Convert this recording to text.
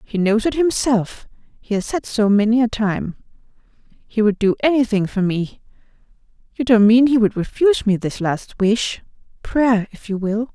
He knows it himself. He has said so many a time. He would do anything for me. You don't mean he would refuse me this last wish? Prayer, if you will.